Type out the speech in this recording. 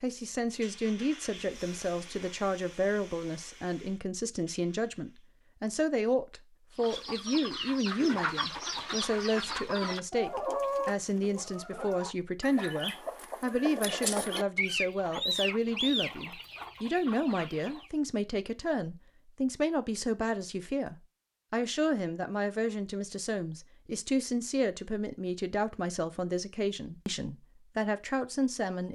Hasty censures do indeed subject themselves to the charge of variableness and inconsistency in judgment, and so they ought. For if you, even you, my dear, were so loath to own a mistake, as in the instance before us you pretend you were, I believe I should not have loved you so well as I really do love you. You don't know, my dear, things may take a turn. Things may not be so bad as you fear. I assure him that my aversion to Mr. Solmes is too sincere to permit me to doubt myself on this occasion, that have trouts and salmon